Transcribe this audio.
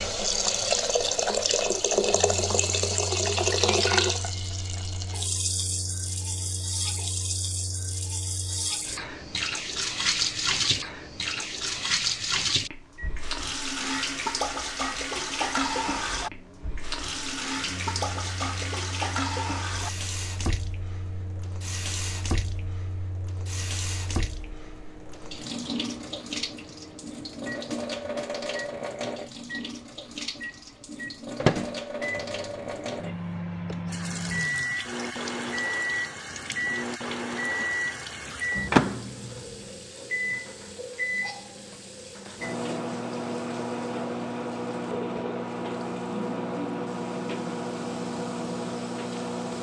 (no speech)